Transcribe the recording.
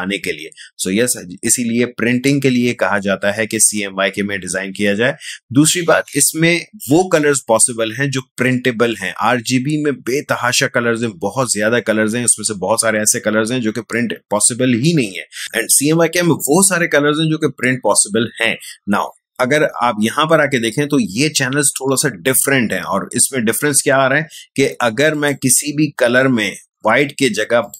आने के लिए। सो यस, इसीलिए प्रिंटिंग के लिए कहा जाता है कि CMYK में डिजाइन किया जाए। दूसरी बात, इसमें वो कलर्स पॉसिबल हैं जो प्रिंटेबल हैं। RGB में बेतहाशा कलर्स हैं, बहुत ज्यादा कलर्स हैं, इसमें से बहुत सारे ऐसे कलर्स हैं जो कि प्रिंट पॉसिबल ही नहीं है। एंड CMYK में वो सारे कलर्स हैं जो कि प्रिंट पॉसिबल हैं। नाउ अगर आप यहां पर आके देखें तो ये चैनल्स थोड़ा सा डिफरेंट है, और इसमें डिफरेंस क्या आ रहा है कि अगर मैं किसी भी कलर में व्हाइट के जगह